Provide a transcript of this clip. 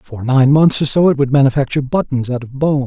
For 9 months or so, it would manufacture buttons out of bone.